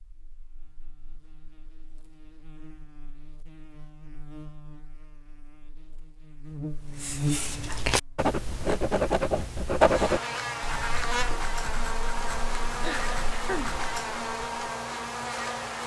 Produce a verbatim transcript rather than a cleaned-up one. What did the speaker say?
(no speech)